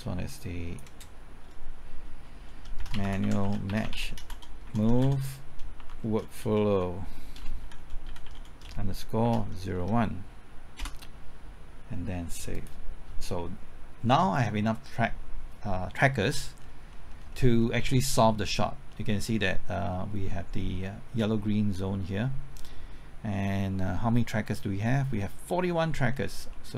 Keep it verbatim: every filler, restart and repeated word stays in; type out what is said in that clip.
This one is the manual match move workflow underscore zero one, and then save. So now I have enough track uh, trackers to actually solve the shot. You can see that uh, we have the uh, yellow green zone here, and uh, how many trackers do we have? We have forty-one trackers. So